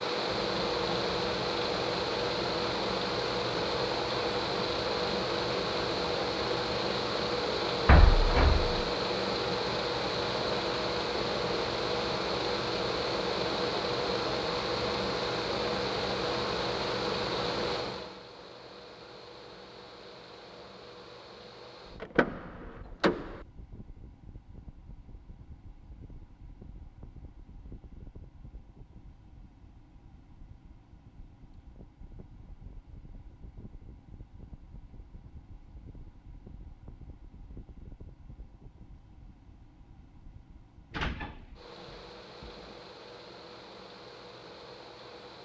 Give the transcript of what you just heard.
(no speech)